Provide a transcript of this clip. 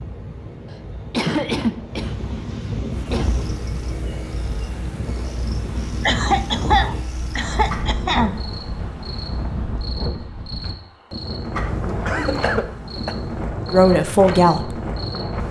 Rode at full gallop.